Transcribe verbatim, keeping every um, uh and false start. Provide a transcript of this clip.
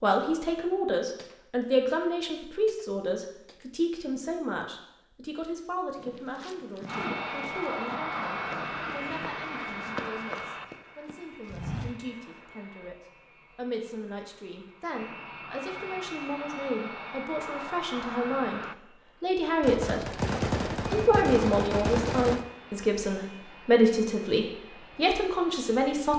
Well, he's taken orders, and the examination for priest's orders fatigued him so much that he got his father to give him a hundred or two for sure on the continent. There never anything to do amiss, when sinfulness and duty tender it, a midsummer night's dream. Then, as if the mention of Mamma's name had brought a refresh into her mind, Lady Harriet said, "And where is Molly all this time?" Miss Gibson, meditatively, yet unconscious of any subtle